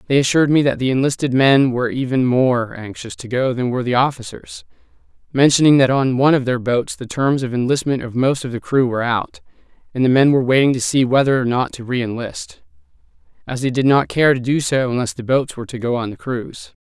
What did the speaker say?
They assured me that the enlisted men were even more anxious to go than were the officers, mentioning that on one of their boats the terms of enlistment of most of the crew were out, and the men were waiting to see whether or not to re-enlist, as they did not care to do so unless the boats were to go on the cruise.